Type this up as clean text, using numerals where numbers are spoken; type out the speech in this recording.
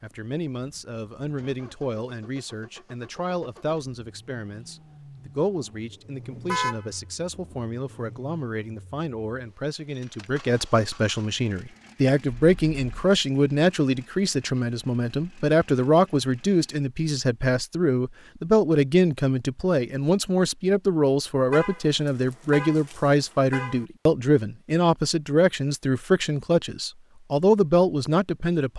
After many months of unremitting toil and research and the trial of thousands of experiments, the goal was reached in the completion of a successful formula for agglomerating the fine ore and pressing it into briquettes by special machinery. The act of breaking and crushing would naturally decrease the tremendous momentum, but after the rock was reduced and the pieces had passed through, the belt would again come into play and once more speed up the rolls for a repetition of their regular prize-fighter duty. Belt driven, in opposite directions through friction clutches. Although the belt was not dependent upon